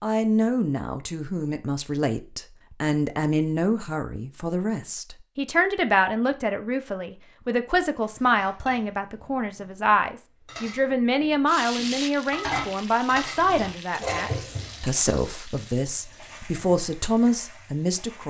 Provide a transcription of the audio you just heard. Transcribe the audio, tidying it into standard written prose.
I know now to whom it must relate, and am in no hurry for the rest." He turned it about and looked at it ruefully, with a quizzical smile playing about the corners of his eyes. "You've driven many a mile and many a rainstorm by my side under that hat." Herself of this, before Sir Thomas and Mr.